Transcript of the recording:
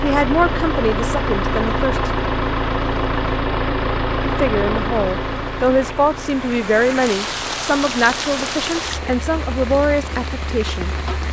He had more company the second than the first figure in the whole, though his faults seemed to be very many, some of natural deficience, and some of laborious affectation.